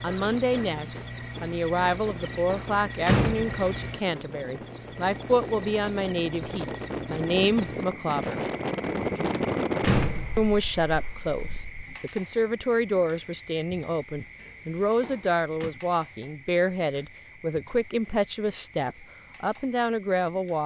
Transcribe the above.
On Monday next, on the arrival of the 4 o'clock afternoon coach at Canterbury, my foot will be on my native heath, my name Micawber. The room was shut up close. The conservatory doors were standing open, and Rosa Dartle was walking, bareheaded, with a quick, impetuous step, up and down a gravel walk.